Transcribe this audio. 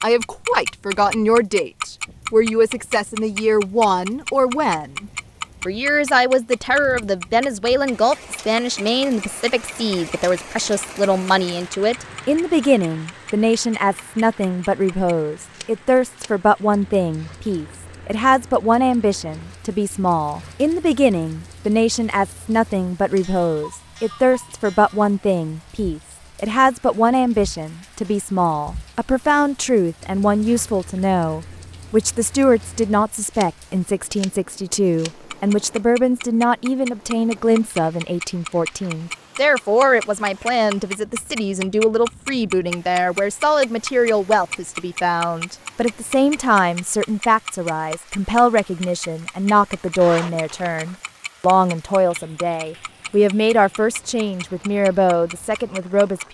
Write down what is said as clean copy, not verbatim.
I have quite forgotten your date. Were you a success in the year 1 or when? For years, I was the terror of the Venezuelan Gulf, the Spanish Main, and the Pacific Seas, but there was precious little money into it. In the beginning, the nation asks nothing but repose. It thirsts for but one thing, peace. It has but one ambition, to be small. In the beginning, the nation asks nothing but repose. It thirsts for but one thing, peace. It has but one ambition, to be small. A profound truth and one useful to know, which the Stuarts did not suspect in 1662, and which the Bourbons did not even obtain a glimpse of in 1814. Therefore, it was my plan to visit the cities and do a little freebooting there, where solid material wealth is to be found. But at the same time, certain facts arise, compel recognition, and knock at the door in their turn. Long and toilsome day. We have made our first change with Mirabeau, the second with Robespierre.